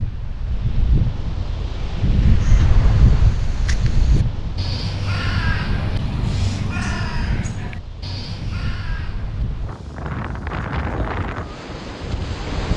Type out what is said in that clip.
(no speech)